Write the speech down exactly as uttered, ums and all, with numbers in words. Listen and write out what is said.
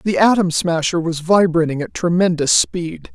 The Atom Smasher was vibrating at tremendous speed.